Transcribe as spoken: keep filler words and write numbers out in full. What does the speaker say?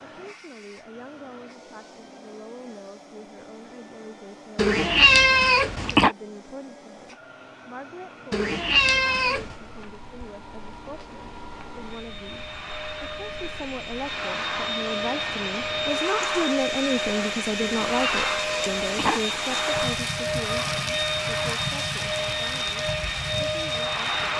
Occasionally, a young girl was attracted to the lower mill through her own idealization of what had been reported to her. Margaret Cole, who afterwards became distinguished as a spokesman, was one of these. Of course, was somewhat electric, but her advice to me was not to admit anything because I did not like it. Gender, to accept the kind of situation, but to accept it without boundaries, taking